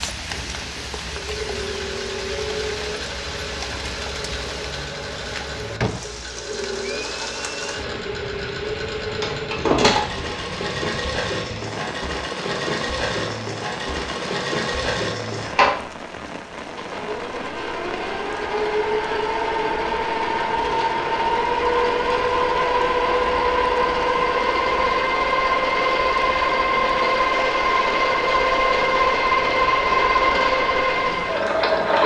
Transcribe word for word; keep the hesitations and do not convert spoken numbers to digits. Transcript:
(no speech)